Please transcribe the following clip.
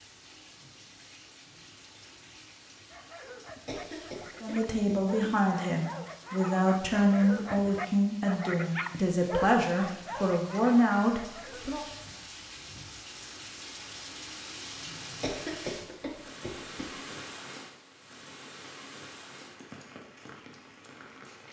On the table behind him, without turning or looking at Doom. It is a pleasure for a worn-out